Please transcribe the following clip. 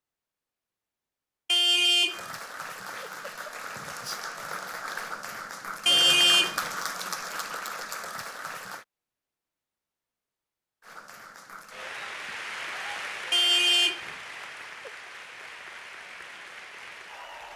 (no speech)